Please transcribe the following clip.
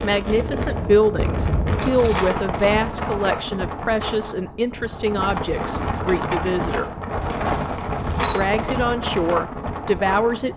Magnificent buildings, filled with a vast collection of precious and interesting objects, greet the visitor. Drags it on shore, devours it